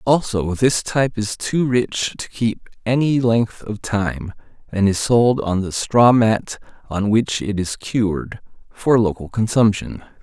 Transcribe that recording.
Also, this type is too rich to keep any length of time and is sold on the straw mat on which it is cured for local consumption.